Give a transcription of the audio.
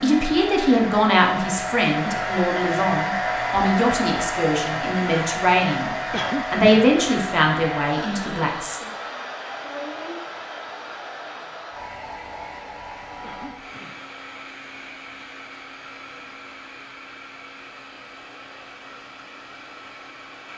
It appeared that he had gone out with his friend, Lord Levon, on a yachting excursion in the Mediterranean, and they eventually found their way into the Black Sea.